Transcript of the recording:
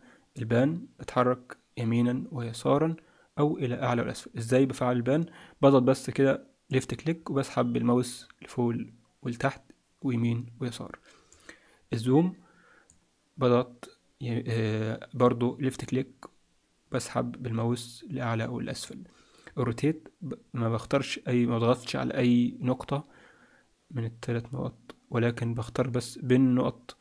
البان اتحرك يمينا ويسارا او الى اعلى واسفل. ازاي بفعل البان؟ بضغط بس كده ليفت كليك وبسحب بالماوس لفوق ولتحت ويمين ويسار. الزوم بضغط برضو ليفت كليك بسحب بالماوس لاعلى او لاسفل. الروتيت ما بختارش ما بضغطش على اي نقطة من ال3 نقط، ولكن بختار بس بين نقط